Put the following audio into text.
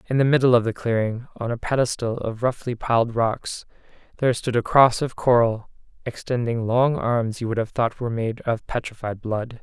In the middle of the clearing, on a pedestal of roughly piled rocks, there stood a cross of coral, extending long arms you would have thought were made of petrified blood.